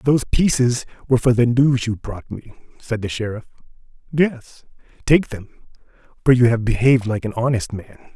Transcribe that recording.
"Those pieces were for the news you brought me," said the sheriff. "Yes, take them, for you have behaved like an honest man."